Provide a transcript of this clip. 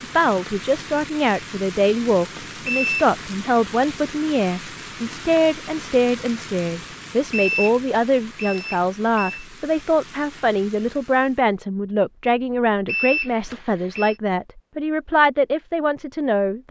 fowls were just starting out for their daily walk when they stopped and held one foot in the air and stared and stared and stared. This made all the other young fowls laugh, for they thought how funny the little brown Bantam would look dragging around a great mass of feathers like that. But he replied that if they wanted to know,